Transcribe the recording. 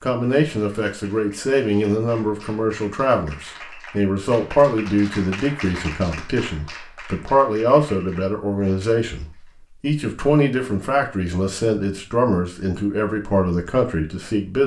Combination effects a great saving in the number of commercial travelers. They result partly due to the decrease in competition, but partly also to better organization. Each of 20 different factories must send its drummers into every part of the country to seek business.